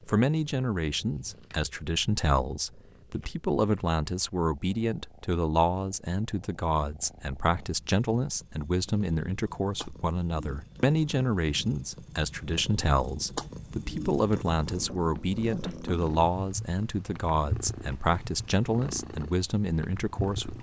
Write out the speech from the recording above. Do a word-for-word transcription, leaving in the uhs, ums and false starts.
For many generations, as tradition tells, the people of Atlantis were obedient to the laws and to the gods, and practiced gentleness and wisdom in their intercourse with one another. Many generations, as tradition tells, the people of Atlantis were obedient to the laws and to the gods, and practiced gentleness and wisdom in their intercourse with